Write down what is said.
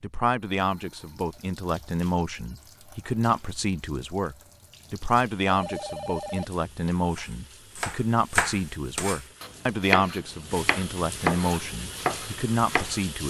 Deprived of the objects of both intellect and emotion, he could not proceed to his work. Deprived of the objects of both intellect and emotion, he could not proceed to his work. Deprived of the objects of both intellect and emotion, he could not proceed to his work.